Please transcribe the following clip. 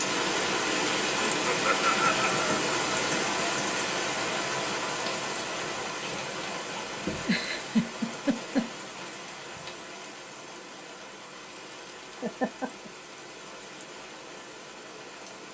(no speech)